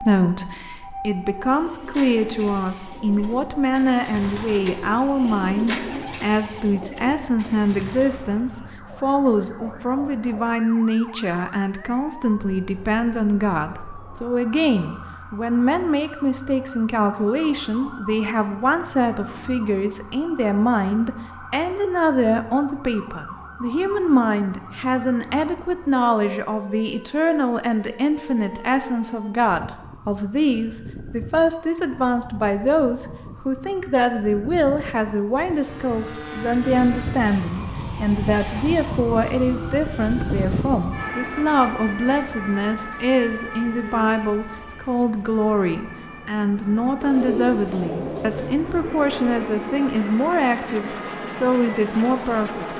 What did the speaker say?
Note: it becomes clear to us in what manner and way our mind, as to its essence and existence, follows from the divine nature and constantly depends on God. So again, when men make mistakes in calculation, they have one set of figures in their mind and another on the paper. The human mind has an adequate knowledge of the eternal and infinite essence of God. Of these, the first is advanced by those who think that the will has a wider scope than the understanding, and that therefore it is different therefrom. This love or blessedness is, in the Bible, called glory, and not undeservedly. But in proportion as a thing is more active, so is it more perfect.